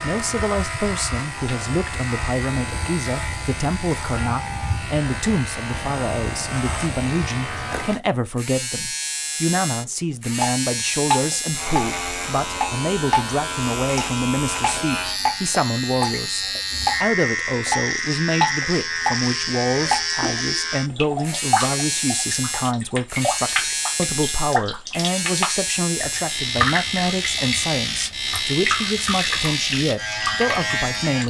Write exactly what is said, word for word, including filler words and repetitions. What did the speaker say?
No civilized person who has looked on the Pyramid of Giza, the Temple of Karnak, and the tombs of the pharaohs in the Theban region can ever forget them. Eunana seized the man by the shoulders and pulled, but, unable to drag him away from the minister's feet, he summoned warriors. Out of it also was made the brick from which walls, houses, and buildings of various uses and kinds were constructed. Notable power, and was exceptionally attracted by mathematics and science, to which he gives much attention yet, though occupied mainly